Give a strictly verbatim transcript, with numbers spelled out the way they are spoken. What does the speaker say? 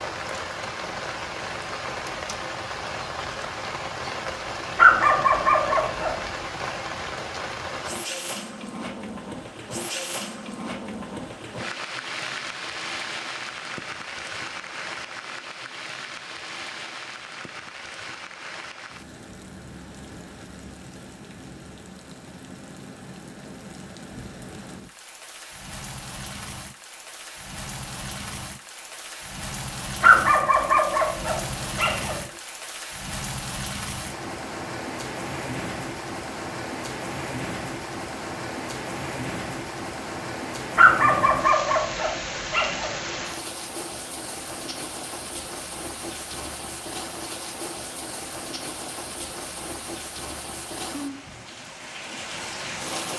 (no speech)